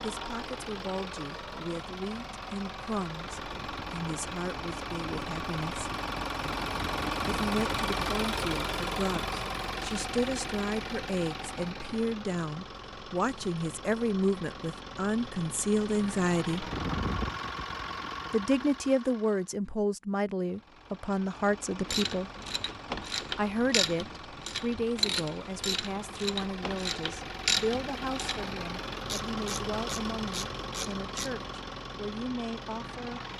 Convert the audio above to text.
His pockets were bulgy with wheat and crumbs, and his heart was filled with happiness. If he went to the cornfield for grubs, she stood astride her eggs and peered down, watching his every movement with unconcealed anxiety. The dignity of the words imposed mightily upon the hearts of the people. I heard of it 3 days ago as we passed through one of the villages. Build a house for him, that he may dwell among you, and a church where you may offer